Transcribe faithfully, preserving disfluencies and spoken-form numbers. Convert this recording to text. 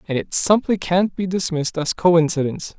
and it simply can't be dismissed as coincidence.